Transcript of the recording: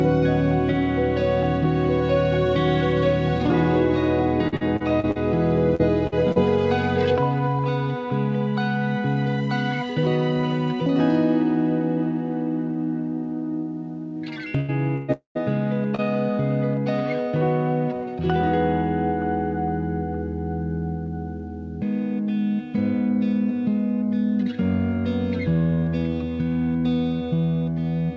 (no speech)